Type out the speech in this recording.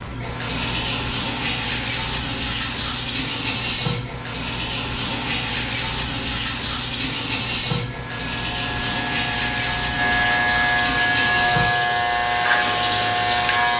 (no speech)